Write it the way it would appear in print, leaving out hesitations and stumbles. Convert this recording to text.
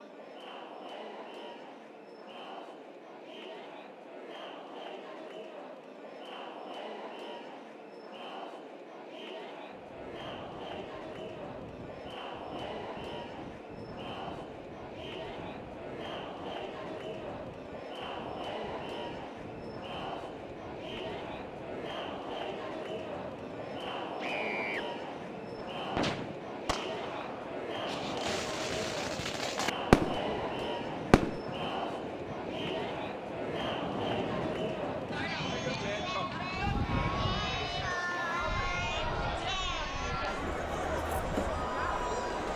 (no speech)